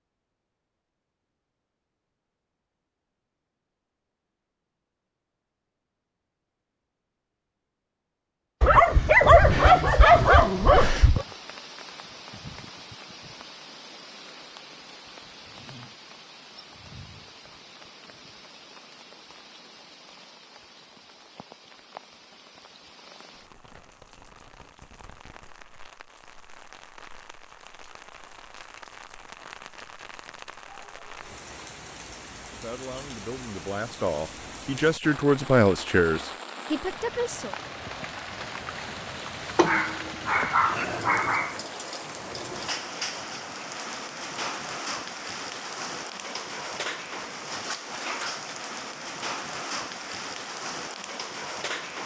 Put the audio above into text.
Without allowing the building to blast off, he gestured towards the pilot's chairs. He picked up his sword.